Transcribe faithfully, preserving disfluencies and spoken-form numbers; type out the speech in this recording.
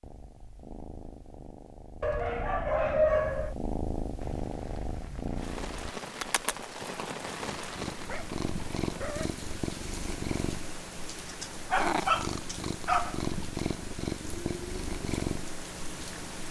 (no speech)